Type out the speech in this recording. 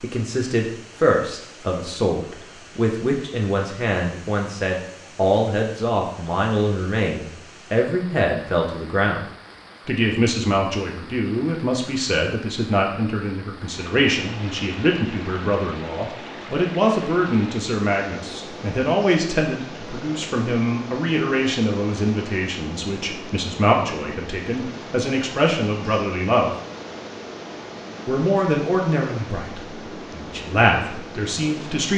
It consisted first of the sword, with which in one's hand one said, "All heads off, mine alone remain." Every head fell to the ground. To give Mrs. Mountjoy her due, it must be said that this had not entered into her consideration when she had written to her brother-in-law, but it was a burden to Sir Magnus, and had always tended to produce from him a reiteration of those invitations which Mrs. Mountjoy had taken as an expression of brotherly love. Were more than ordinarily bright, and when she laughed, there seemed to stream